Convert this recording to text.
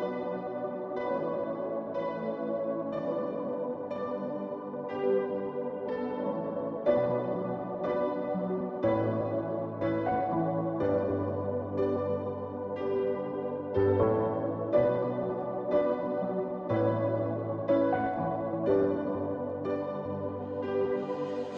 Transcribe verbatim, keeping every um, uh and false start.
(no speech)